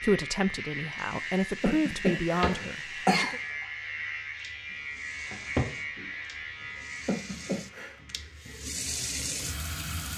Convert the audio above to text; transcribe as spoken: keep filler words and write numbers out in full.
She would attempt it anyhow, and if it proved to be beyond her...